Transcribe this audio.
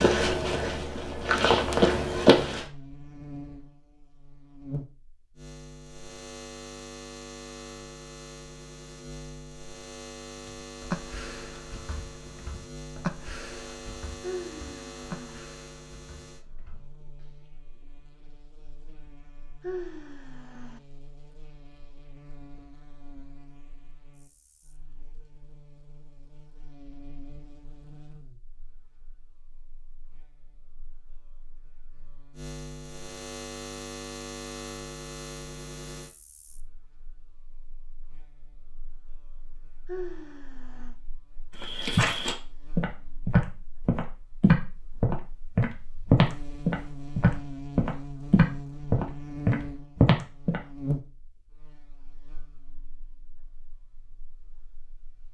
(no speech)